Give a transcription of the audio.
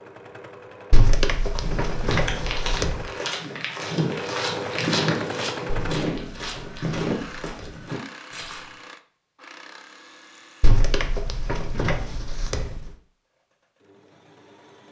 (no speech)